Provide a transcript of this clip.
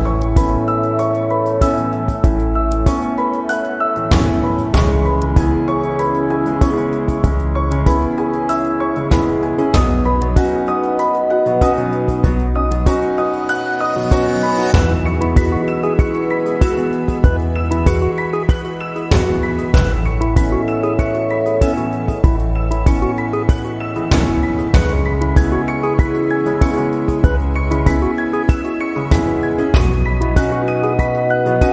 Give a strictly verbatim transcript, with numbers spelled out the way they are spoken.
(no speech)